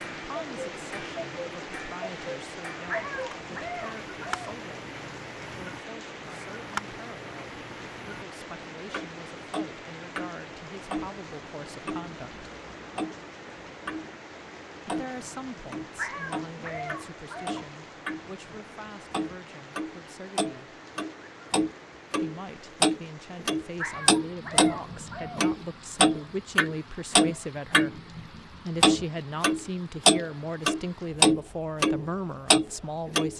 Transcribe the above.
On the succession of a proprietor so young, with character so ready, for a fortune so unparalleled, little speculation was afloat in regard to his probable course of conduct. But there are some points in the Hungarian superstition which were fast verging to absurdity. He might, if the enchanted face on the lid of the box had not looked so bewitchingly persuasive at her, and if she had not seemed to hear more distinctly than before the murmur of small voices